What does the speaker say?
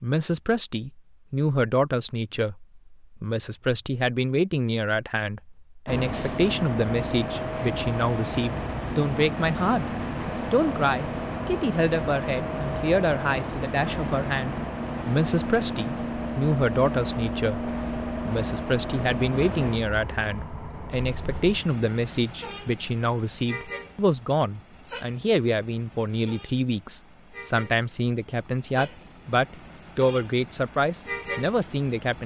Mrs. Presty knew her daughter's nature. Mrs. Presty had been waiting near at hand, in expectation of the message which she now received. "Don't break my heart. Don't cry." Kitty held up her head and cleared her eyes with a dash of her hand. Mrs. Presty knew her daughter's nature. Mrs. Presty had been waiting near at hand, in expectation of the message which she now received. He was gone, and here we have been for nearly 3 weeks, sometimes seeing the captain's yacht, but, to our great surprise, never seeing the captain